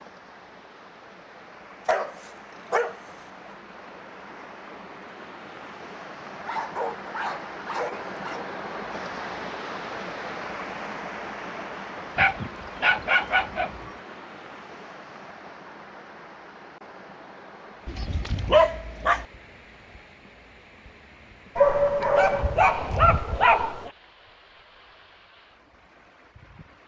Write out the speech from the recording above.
(no speech)